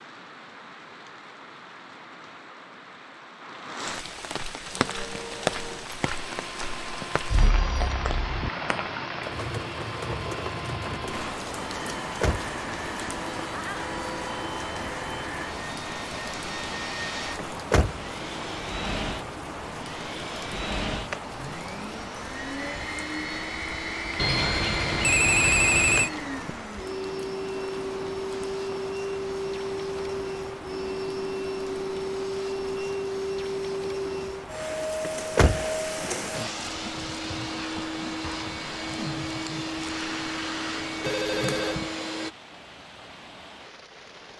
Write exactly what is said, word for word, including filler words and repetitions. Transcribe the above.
(no speech)